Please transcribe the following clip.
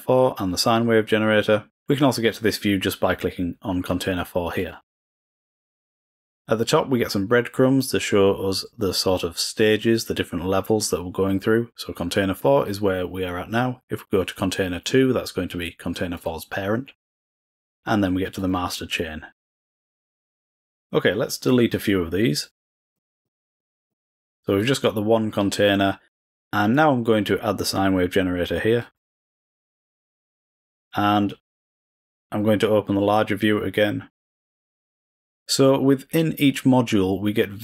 4 and the sine wave generator. We can also get to this view just by clicking on container 4 here. At the top we get some breadcrumbs to show us the sort of stages, the different levels that we're going through. So container 4 is where we are at now. If we go to container 2, that's going to be container 4's parent. And then we get to the master chain. Okay, let's delete a few of these. So we've just got the one container, and now I'm going to add the sine wave generator here. And I'm going to open the larger view again. So within each module we get